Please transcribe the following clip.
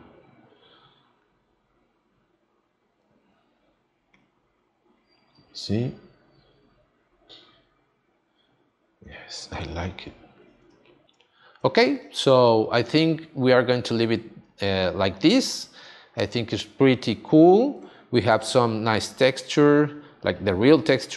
See? Yes, I like it. Okay, so I think we are going to leave it like this. I think it's pretty cool. We have some nice texture, like the real texture